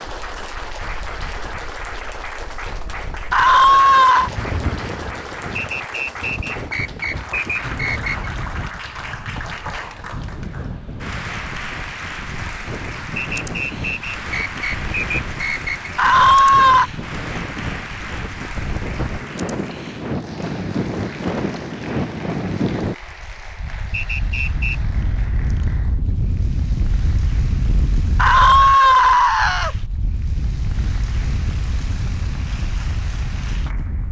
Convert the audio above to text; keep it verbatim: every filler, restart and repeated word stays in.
(no speech)